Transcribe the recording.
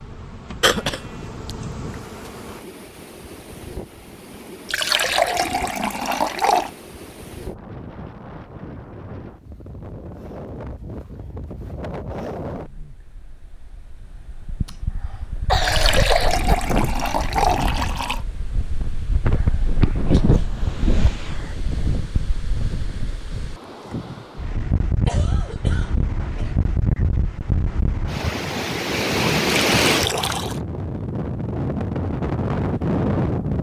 (no speech)